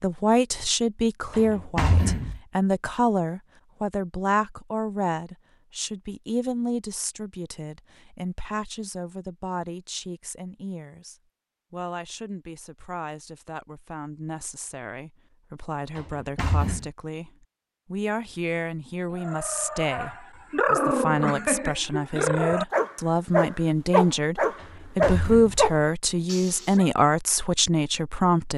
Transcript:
The white should be clear white, and the color, whether black or red, should be evenly distributed in patches over the body, cheeks, and ears. "Well, I shouldn't be surprised if that were found necessary," replied her brother caustically. "We are here, and here we must stay," was the final expression of his mood. Love might be endangered. It behooved her to use any arts which nature prompted.